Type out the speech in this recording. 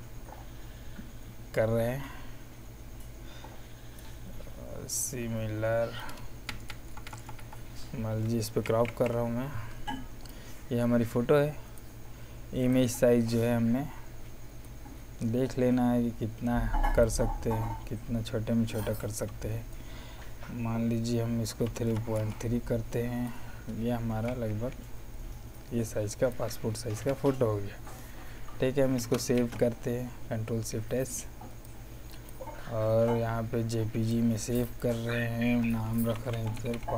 कर रहे हैं सिमिलर मान लीजिए इस पे क्रॉप कर रहा हूँ मैं। ये हमारी फ़ोटो है। इमेज साइज़ जो है हमने देख लेना है कि कितना कर सकते हैं, कितना छोटे में छोटा कर सकते हैं। मान लीजिए हम इसको 3.3 करते हैं। ये हमारा लगभग ये साइज़ का पासपोर्ट साइज़ का फ़ोटो हो गया। ठीक है, हम इसको सेव करते हैं, Ctrl+Shift+S, और यहाँ पे JPG में सेव कर रहे हैं। नाम रख रहे हैं इधर